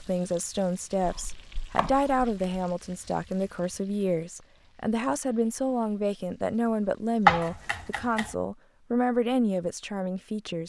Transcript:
things as stone steps, had died out of the Hamilton stock in the course of years, and the house had been so long vacant that no one but Lemuel, the consul, remembered any of its charming features.